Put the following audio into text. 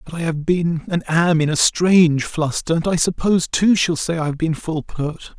But I have been and am in a strange fluster, and I suppose too she'll say I have been full pert.